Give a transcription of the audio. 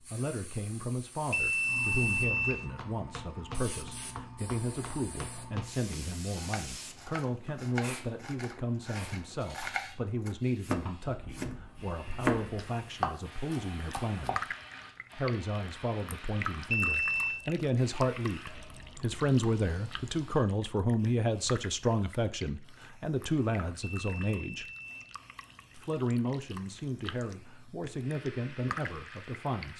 A letter came from his father, to whom he had written at once of his purpose, giving his approval and sending him more money. Colonel Kenton wrote that he would come south himself, but he was needed in Kentucky, where a powerful faction was opposing their plan. Harry's eyes followed the pointing finger, and again his heart leaped. His friends were there, the 2 colonels for whom he had such a strong affection, and the 2 lads of his own age. Fluttering motion seemed to Harry more significant than ever of defiance